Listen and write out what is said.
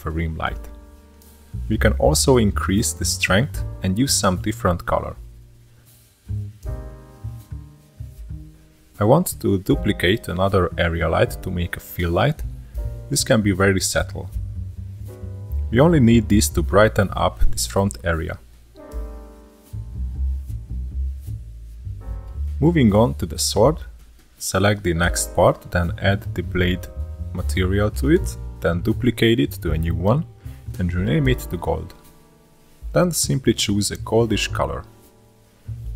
a rim light. We can also increase the strength and use some different color. I want to duplicate another area light to make a fill light. This can be very subtle. We only need this to brighten up this front area. Moving on to the sword, select the next part, then add the blade material to it, then duplicate it to a new one and rename it to gold. Then simply choose a goldish color.